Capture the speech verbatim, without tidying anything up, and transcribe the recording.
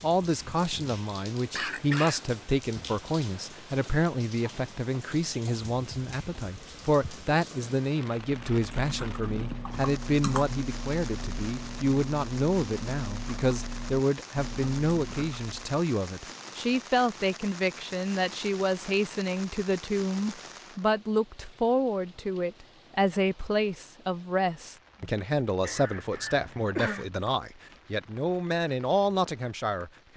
All this caution of mine, which he must have taken for coyness, had apparently the effect of increasing his wanton appetite, for that is the name I give to his passion for me. Had it been what he declared it to be, you would not know of it now, because there would have been no occasion to tell you of it. She felt a conviction that she was hastening to the tomb, but looked forward to it as a place of rest. Can handle a seven-foot staff more deftly than I, yet no man in all Nottinghamshire